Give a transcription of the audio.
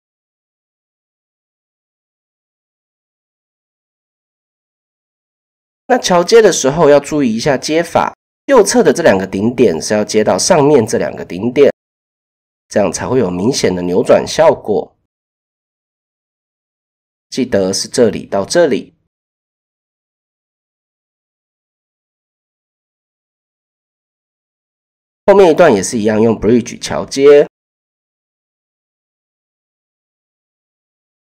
那桥接的时候要注意一下接法，右侧的这2个顶点是要接到上面这2个顶点，这样才会有明显的扭转效果。记得是这里到这里。后面一段也是一样，用 bridge 桥接。